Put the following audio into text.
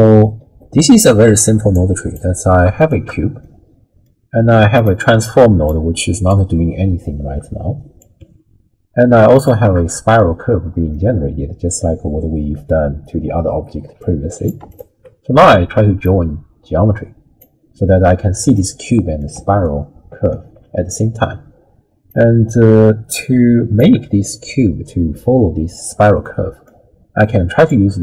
So this is a very simple node tree. That's I have a cube, and I have a transform node which is not doing anything right now. And I also have a spiral curve being generated, just like what we've done to the other object previously. So now I try to join geometry so that I can see this cube and the spiral curve at the same time. And to make this cube to follow this spiral curve, I can try to use